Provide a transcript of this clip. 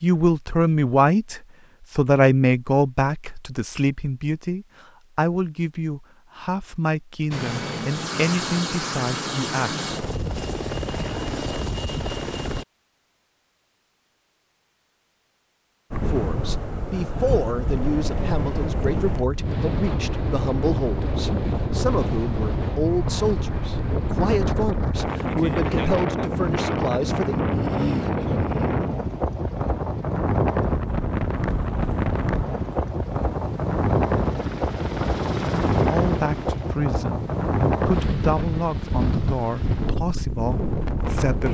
You will turn me white, so that I may go back to the Sleeping Beauty? I will give you half my kingdom and anything besides you ask. Forbes, before the news of Hamilton's great report had reached the humble holders, some of whom were old soldiers or quiet farmers who had been compelled to furnish supplies for the all back to prison and put double locks on the door, possible, said the